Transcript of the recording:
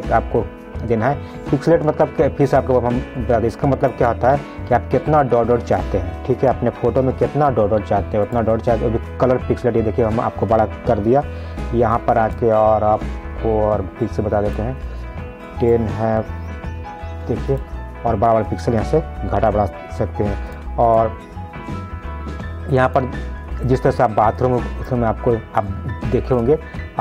आपको देना है। पिक्सेलेट मतलब क्या, फिर से आपको हम बता दें, इसका मतलब क्या होता है कि आप कितना डॉट चाहते हैं, ठीक है, अपने फ़ोटो में कितना डॉट चाहते हैं उतना डॉट चाहते हैं। कलर पिक्सेलेट ये देखिए हम आपको बड़ा कर दिया यहाँ पर आके, और आपको और फिर से बता देते हैं 10 है देखिए, और बड़ा पिक्सल यहाँ से घटा बढ़ा सकते हैं। और यहाँ पर जिस तरह से आप बाथरूम में आपको आप देखे होंगे